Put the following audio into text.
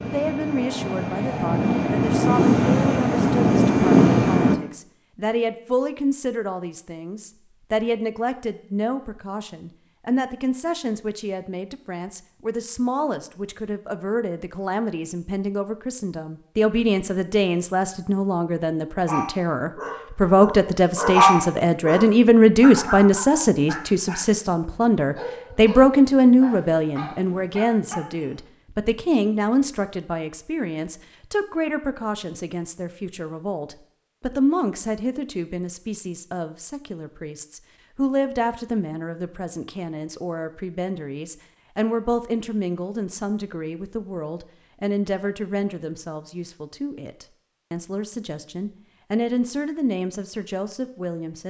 They had been reassured by the thought that their sovereign clearly understood his department of politics, that he had fully considered all these things, that he had neglected no precaution, and that the concessions which he had made to France were the smallest which could have averted the calamities impending over Christendom. The obedience of the Danes lasted no longer than the present terror, provoked at the devastations of Edred, and even reduced by necessity to subsist on plunder. They broke into a new rebellion, and were again subdued. But the king, now instructed by experience, took greater precautions against their future revolt. But the monks had hitherto been a species of secular priests, who lived after the manner of the present canons or prebendaries, and were both intermingled in some degree with the world, and endeavoured to render themselves useful to it. The Chancellor's suggestion, and had inserted the names of Sir Joseph Williamson